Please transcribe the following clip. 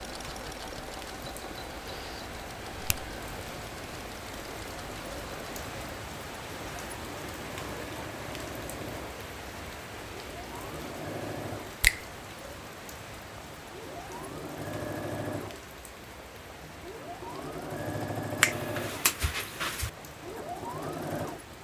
(no speech)